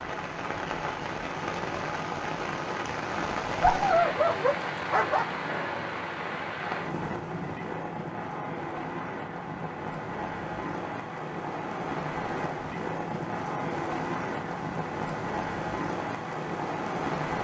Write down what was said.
(no speech)